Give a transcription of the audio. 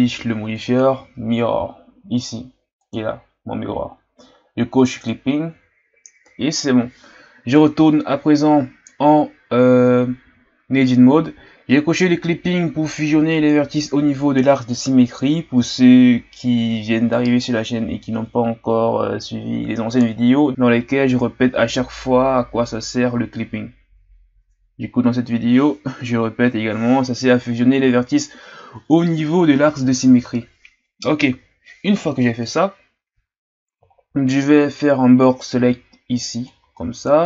le modifieur mirror ici. Et là, mon miroir. Je coche clipping et c'est bon. Je retourne à présent en Edit Mode. J'ai coché les clippings pour fusionner les vertices au niveau de l'axe de symétrie. Pour ceux qui viennent d'arriver sur la chaîne et qui n'ont pas encore suivi les anciennes vidéos dans lesquelles je répète à chaque fois à quoi ça sert le clipping. Du coup, dans cette vidéo, je répète également, ça sert à fusionner les vertices au niveau de l'axe de symétrie. Ok, une fois que j'ai fait ça, je vais faire un border select ici, comme ça.